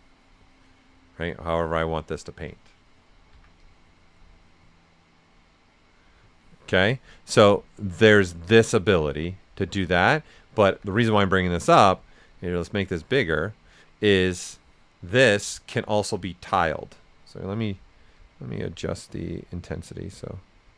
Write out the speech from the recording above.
right? However I want this to paint. Okay, so there's this ability to do that. But the reason why I'm bringing this up, let's make this bigger, is this can also be tiled. So let me adjust the intensity. So